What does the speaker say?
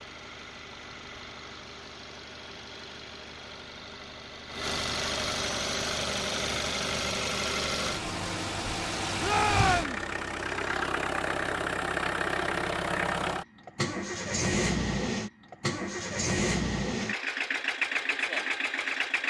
(no speech)